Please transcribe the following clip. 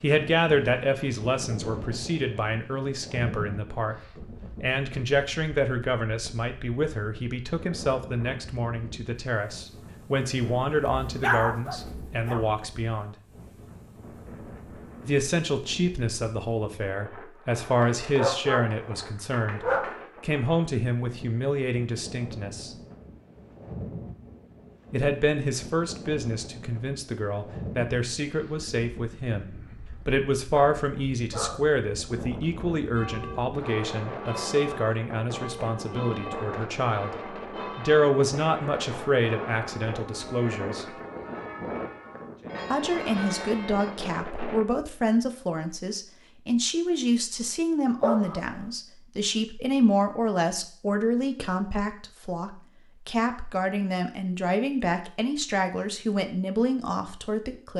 He had gathered that Effie's lessons were preceded by an early scamper in the park, and conjecturing that her governess might be with her, he betook himself the next morning to the terrace, whence he wandered on to the gardens and the walks beyond. The essential cheapness of the whole affair, as far as his share in it was concerned, came home to him with humiliating distinctness. It had been his first business to convince the girl that their secret was safe with him, but it was far from easy to square this with the equally urgent obligation of safeguarding Anna's responsibility toward her child. Darrow was not much afraid of accidental disclosures. Roger and his good dog Cap were both friends of Florence's, and she was used to seeing them on the downs, the sheep in a more or less orderly, compact flock, Cap guarding them and driving back any stragglers who went nibbling off toward the cliff